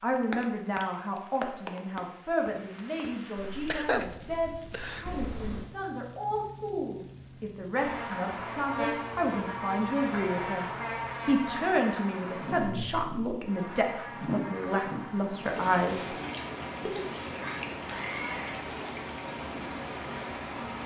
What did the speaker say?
I remembered now how often and how fervently Lady Georgina had said, Palmerston's sons are all fools. If the rest came up to sample, I was inclined to agree with her. He turned to me with a sudden sharp look in the depths of the lack-lustre eyes.